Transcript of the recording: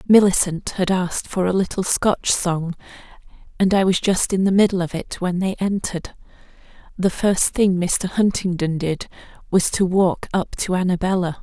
Millicent had asked for a little Scotch song, and I was just in the middle of it when they entered. The first thing Mr. Huntingdon did was to walk up to Annabella.